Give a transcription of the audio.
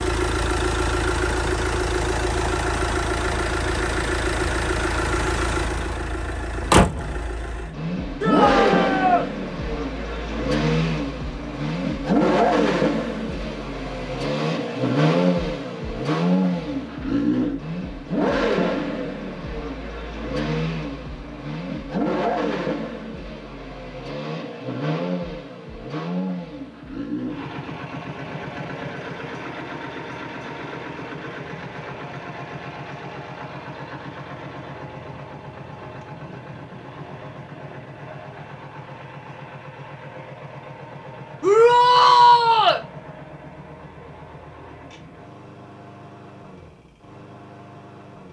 (no speech)